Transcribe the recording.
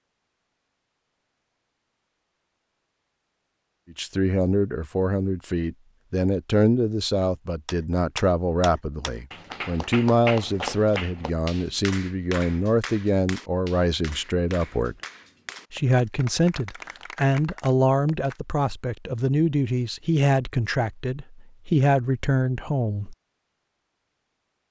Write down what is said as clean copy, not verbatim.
reached 300 or 400 feet. Then it turned to the south but did not travel rapidly. When 2 miles of thread had gone, it seemed to be going north again or rising straight upward. She had consented, and, alarmed at the prospect of the new duties he had contracted, he had returned home.